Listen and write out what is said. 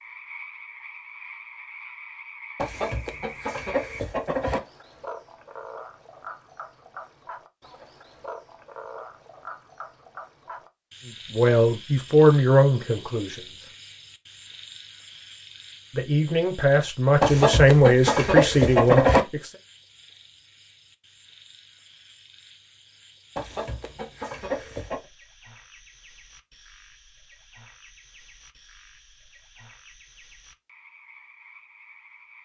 Well, you form your own conclusions. The evening passed much in the same way as the preceding one, except